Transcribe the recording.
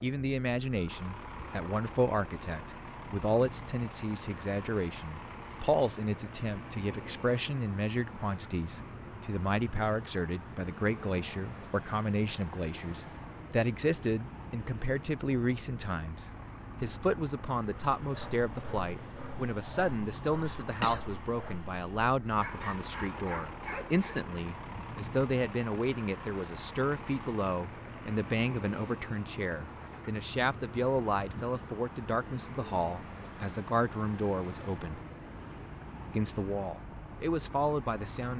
Even the imagination, that wonderful architect, with all its tendencies to exaggeration, palls in its attempt to give expression in measured quantities to the mighty power exerted by the great glacier or combination of glaciers that existed in comparatively recent times. His foot was upon the topmost stair of the flight when of a sudden the stillness of the house was broken by a loud knock upon the street door. Instantly, as though they had been awaiting it, there was a stir of feet below and the bang of an overturned chair. Then a shaft of yellow light fell athwart the darkness of the hall as the guard-room door was opened against the wall. It was followed by the sound